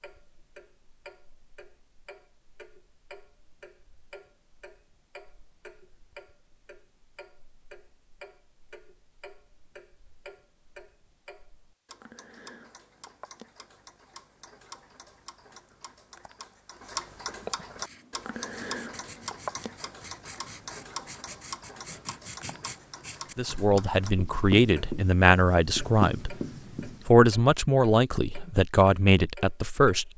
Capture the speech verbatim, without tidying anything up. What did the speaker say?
This world had been created in the manner I described, for it is much more likely that God made it at the first